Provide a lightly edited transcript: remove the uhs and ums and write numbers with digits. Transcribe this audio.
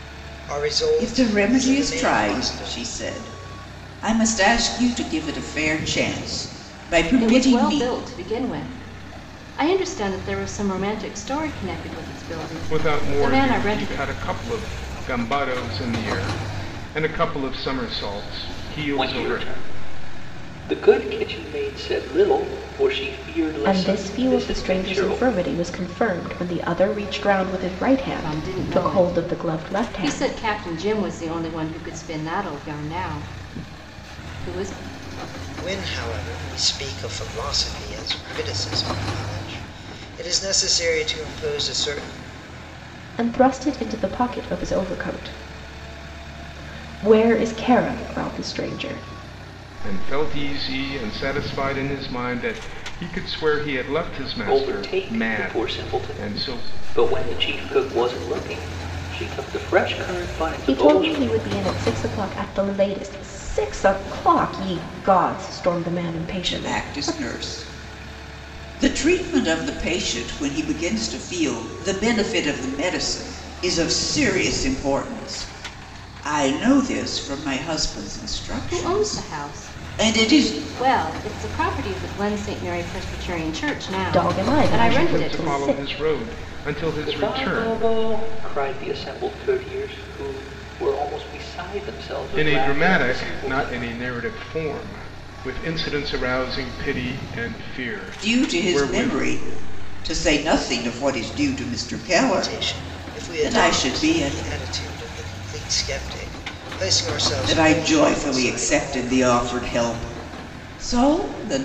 If the remedy is tried, she said, I must ask you to give it a fair chance by permitting me... It was well built to begin with. I understand that there was some romantic story connected with its building. Without more ado, he had a couple of gambados in the air and a couple of somersaults, heels over head. The good kitchen maid said little, for she feared lest... And this view of the stranger's infirmity was confirmed when the other reached round with his right hand, took hold of the gloved left hand. He said Captain Jim was the only one who could spin that old yarn now. Who is it? When, however, we speak of philosophy as criticism of knowledge, it is necessary to impose a certain... And thrust it into the pocket of his overcoat. Where is Kara? growled the stranger. And felt easy and satisfied in his mind that he could swear he had left his master mad, the poor simpleton. And so... But when the chief cook wasn't looking, she took the fresh currant buns. He told me he would be in at 6 o'clock at the latest. 6 o'clock, ye gods, stormed the man impatiently. To act as nurse. The treatment of the patient when he begins to feel the benefit of the medicine is of serious importance. I know this from my husband's instructions. Who owns the house? And it is... Well, it's the property of the Glen St. Mary Presbyterian Church now. Dog and I rented it to follow his road until his return. Cried the assembled courtiers, who were almost beside themselves. In a dramatic, not in a narrative form, with incidents arousing pity and fear. Due to his memory, to say nothing of what is due to Mr. Keller, that I should be an attitude of the complete skeptic, placing ourselves that I joyfully accepted the offered help. So, the